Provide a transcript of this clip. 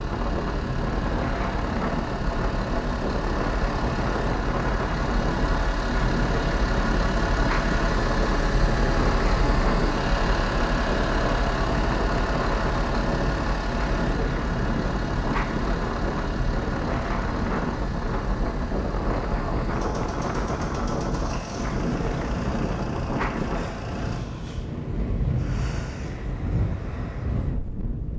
(no speech)